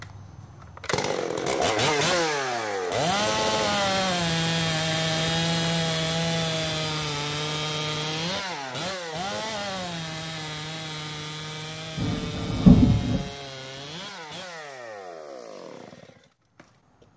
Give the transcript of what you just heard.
(no speech)